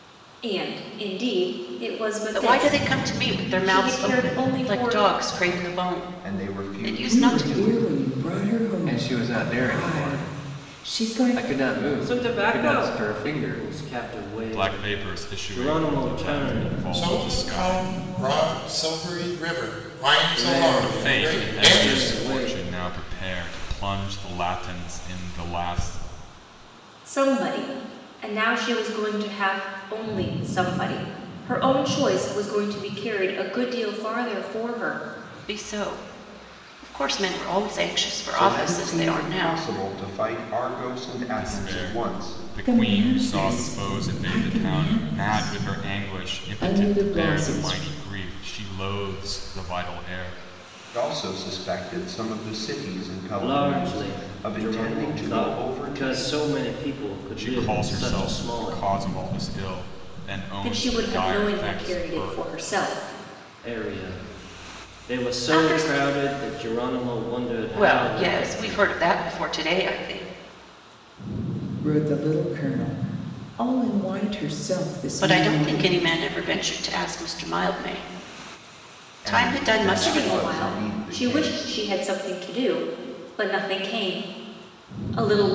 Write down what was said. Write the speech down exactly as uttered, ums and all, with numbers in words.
And, indeed, it was but But why do they come to me with their mouths open, only like dogs craving a bone? And they refused. And used not to. And she was not there anymore. She's going. I could not move. Some tobacco. I could not stir a finger. It was kept away. Black vapors issuing. Geronimo turned. So calm, broad, silvery river, winds along. The fate and endless fortune now prepare to plunge the Latins in the last. Somebody, and now she was going to have only somebody. Her own choice was going to be carried a good deal farther for her. Be so. Of course, men were always anxious for so office as they are now. It was impossible to fight Argos and Athens at once. The queen saw the foes invade the town, mad with her anguish, impotent to bear the mighty grief. She loathes the vital air. It also suspected some of the cities in Peloponnese of intending to go over because so many people could she live calls herself small the cause of all this ill, and owns that she would have knowingly carried it for herself. Area. It was so After crowded that Geronimo wondered well, how... Well, yes, we've heard of that before today, I think. Wrote the little colonel, all in white herself this But morning. I don't think any man ever ventured to ask Mister Mildmay. Time had done much for a while. She wished she had something to do, but nothing came. A little